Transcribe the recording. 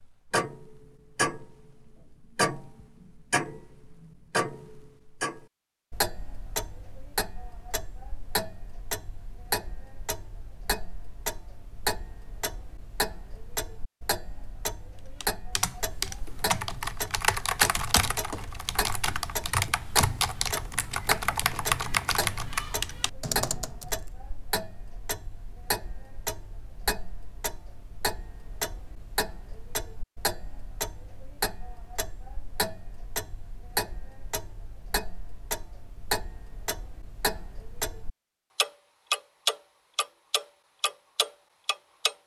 (no speech)